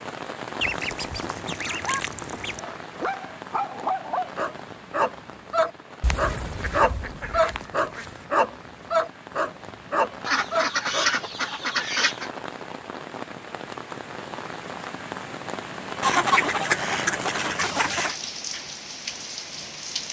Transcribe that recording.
(no speech)